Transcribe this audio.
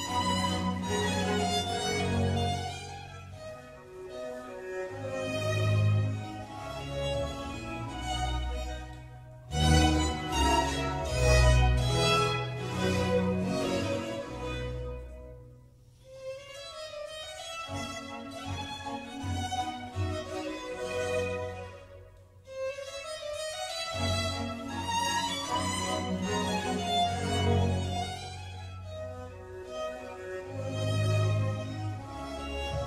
(no speech)